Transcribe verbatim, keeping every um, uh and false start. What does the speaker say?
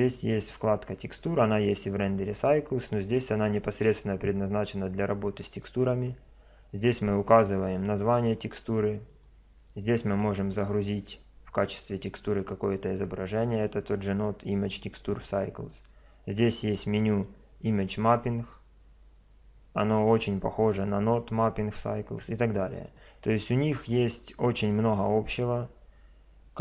Здесь есть вкладка текстур, она есть и в рендере Cycles, но здесь она непосредственно предназначена для работы с текстурами. Здесь мы указываем название текстуры. Здесь мы можем загрузить в качестве текстуры какое-то изображение, это тот же Node Image Texture Cycles. Здесь есть меню Image Mapping, оно очень похоже на Node Mapping Cycles и так далее. То есть у них есть очень много общего.